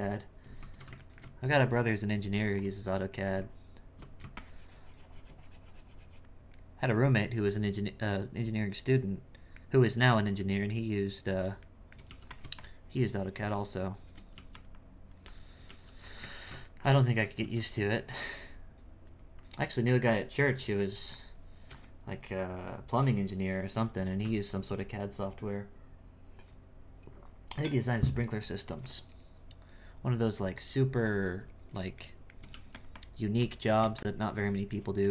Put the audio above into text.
AutoCAD. I've got a brother who's an engineer who uses AutoCAD. Had a roommate who was an engineering student who is now an engineer, and he used AutoCAD also. I don't think I could get used to it. I actually knew a guy at church who was like a plumbing engineer or something, and he used some sort of CAD software. I think he designed sprinkler systems. One of those like super like unique jobs that not very many people do.